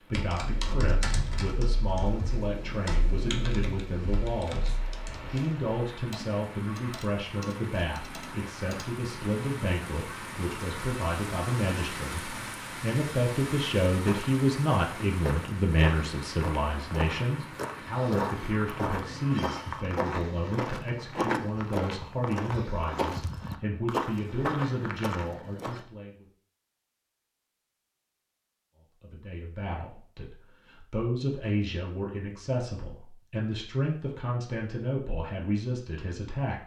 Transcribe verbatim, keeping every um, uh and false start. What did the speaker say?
The Gothic prince, with a small and select train, was admitted within the walls. He indulged himself in the refreshment of the bath, accepted a splendid banquet, which was provided by the magistrate, and affected to show that he was not ignorant of the manners of civilized nations. Alaric appears to have seized the favorable moment to execute one of those hardy enterprises in which the abilities of a general are displayed with of a day of battle. Those of Asia were inaccessible, and the strength of Constantinople had resisted his attack.